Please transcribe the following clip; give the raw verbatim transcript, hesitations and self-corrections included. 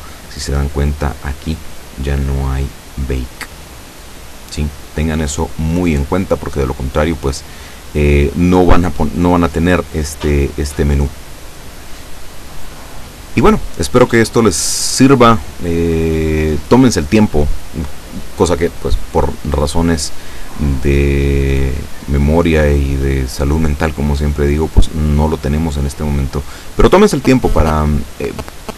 Si se dan cuenta, aquí ya no hay bake, ¿sí? Tengan eso muy en cuenta, porque de lo contrario pues eh, no van a no van a tener este este menú. Y bueno, espero que esto les sirva. Eh, tómense el tiempo, cosa que pues por razones de memoria y de salud mental, como siempre digo, pues no lo tenemos en este momento, pero tómense el tiempo para eh,